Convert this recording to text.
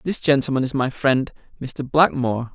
This gentleman is my friend, Mr. Blackmore.